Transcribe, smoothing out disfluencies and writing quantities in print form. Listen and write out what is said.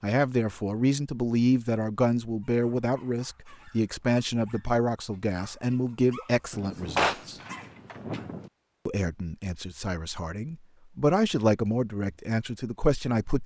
I have, therefore, reason to believe that our guns will bear without risk the expansion of the pyroxyle gas and will give excellent results. Ayrton, answered Cyrus Harding, but I should like a more direct answer to the question I put